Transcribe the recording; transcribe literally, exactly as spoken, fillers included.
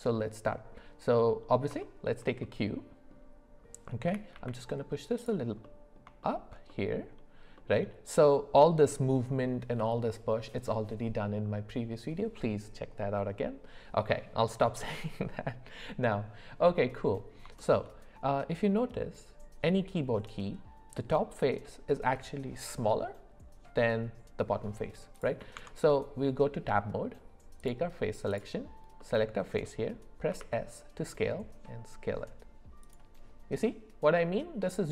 So let's start. So obviously, let's take a cube. Okay, I'm just going to push this a little up here, right? So all this movement and all this push, it's already done in my previous video. Please check that out again. Okay, I'll stop saying that now. Okay, cool. So uh, if you notice, any keyboard key, the top face is actually smaller than the bottom face, right? So we'll go to tab mode, take our face selection, select our face here, press S to scale and scale it. You see what I mean? This is